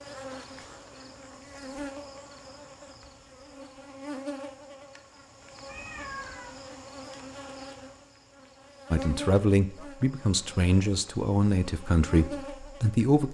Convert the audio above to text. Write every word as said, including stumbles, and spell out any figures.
But in traveling, we become strangers to our native country, and the over